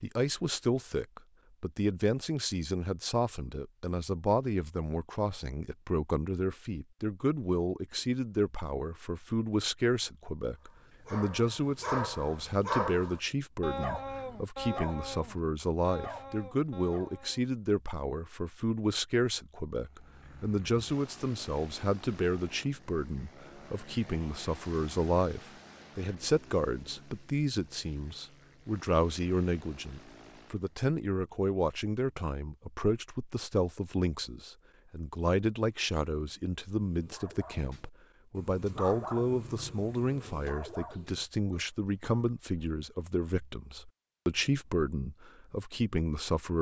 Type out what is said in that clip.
The ice was still thick, but the advancing season had softened it, and as a body of them were crossing, it broke under their feet. Their good will exceeded their power, for food was scarce at Quebec, and the Jesuits themselves had to bear the chief burden of keeping the sufferers alive. Their good will exceeded their power, for food was scarce at Quebec, and the Jesuits themselves had to bear the chief burden of keeping the sufferers alive. They had set guards, but these, it seems, were drowsy or negligent, for the 10 Iroquois watching their time approached with the stealth of lynxes, and glided like shadows into the midst of the camp, where by the dull glow of the smoldering fires they could distinguish the recumbent figures of their victims. The chief burden of keeping the sufferers